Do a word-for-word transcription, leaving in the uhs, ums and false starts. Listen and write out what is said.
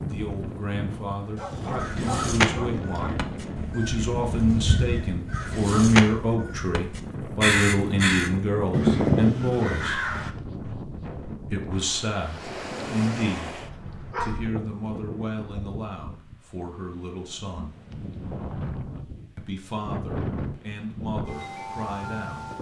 The old grandfather tucked into his wigwam, which is often mistaken for a mere oak tree by little Indian girls and boys. It was sad, indeed, to hear the mother wailing aloud for her little son. Happy father and mother cried out,